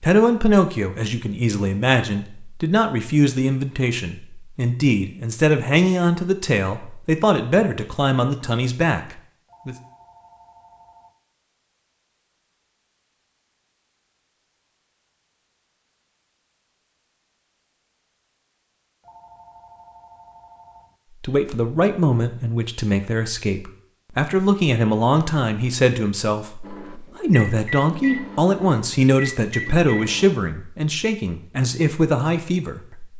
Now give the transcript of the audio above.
Peto and Pinocchio, as you can easily imagine, did not refuse the invitation. Indeed, instead of hanging on to the tail, they thought it better to climb on the tunny's back. To wait for the right moment in which to make their escape. After looking at him a long time, he said to himself, "I know that donkey." All at once he noticed that Geppetto was shivering and shaking as if with a high fever.